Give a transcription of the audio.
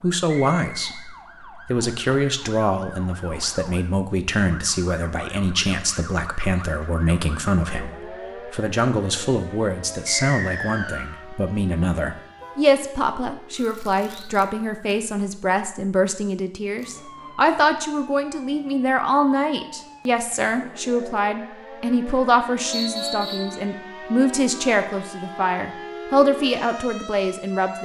Who's so wise?" There was a curious drawl in the voice that made Mowgli turn to see whether by any chance the Black Panther were making fun of him. For the jungle is full of words that sound like one thing, but mean another. "Yes, Papa," she replied, dropping her face on his breast and bursting into tears. "I thought you were going to leave me there all night." "Yes, sir," she replied, and he pulled off her shoes and stockings and moved his chair close to the fire, held her feet out toward the blaze, and rubbed